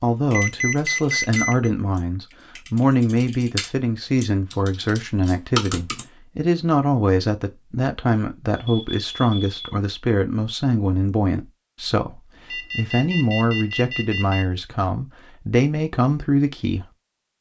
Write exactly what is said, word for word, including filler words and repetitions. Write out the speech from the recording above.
Although, to restless and ardent minds, morning may be the fitting season for exertion and activity, it is not always at the, that time that hope is strongest or the spirit most sanguine and buoyant. So, if any more rejected admirers come, they may come through the key.